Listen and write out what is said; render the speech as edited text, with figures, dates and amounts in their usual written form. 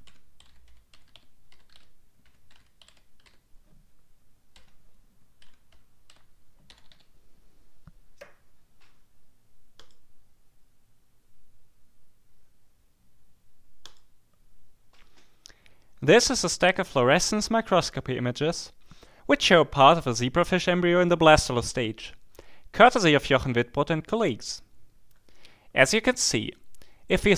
This is a stack of fluorescence microscopy images, which show part of a zebrafish embryo in the blastula stage, courtesy of Jochen Wittbrod and colleagues. As you can see, if we